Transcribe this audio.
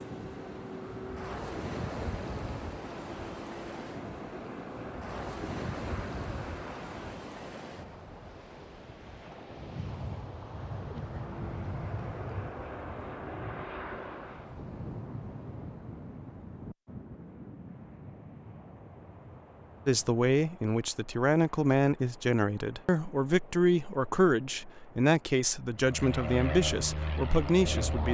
Is the way in which the tyrannical man is generated, or victory, or courage. In that case, the judgment of the ambitious or pugnacious would be